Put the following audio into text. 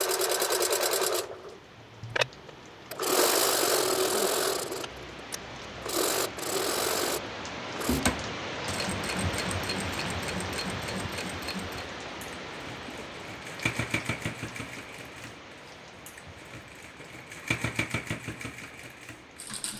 (no speech)